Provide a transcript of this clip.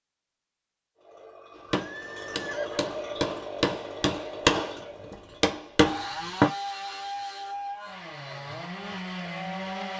(no speech)